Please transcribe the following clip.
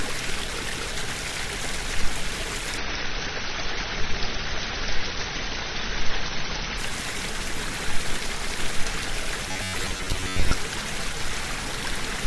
(no speech)